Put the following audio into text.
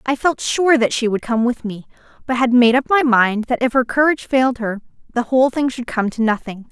I felt sure that she would come with me, but had made up my mind that if her courage failed her, the whole thing should come to nothing.